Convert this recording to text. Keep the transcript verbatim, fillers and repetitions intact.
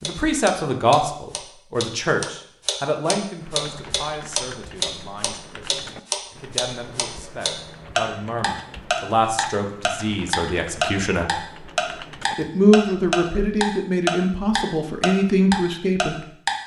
The precepts of the gospel, or the church, have at length imposed a pious servitude on the minds of Christians, and condemned them to expect, without a murmur, the last stroke of disease or the executioner. It moved with a rapidity that made it impossible for anything to escape it.